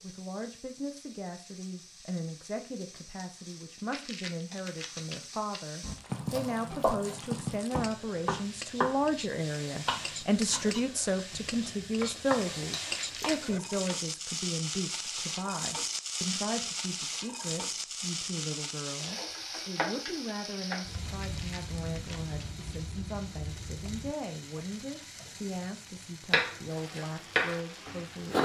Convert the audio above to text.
With large business sagacity and an executive capacity which must have been inherited from their father, they now propose to extend their operations to a larger area and distribute soap to contiguous villages, if these villages could be induced to buy. Contrive to keep a secret, you two little girls. It would be rather a nice surprise to have the landlord the Simpsons on Thanksgiving Day, wouldn't it? He asked as he touched the old black wig closely